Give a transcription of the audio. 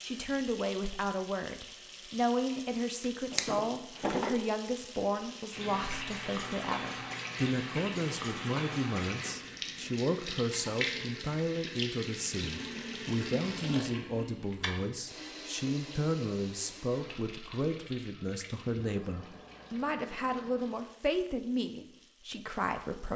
She turned away without a word, knowing in her secret soul that her youngest born was lost to fate forever. In accordance with my demands, she worked herself entirely into the scene. Without using audible voice, she internally spoke with great vividness to her neighbor. "You might have had a little more faith in me," she cried reproachfully.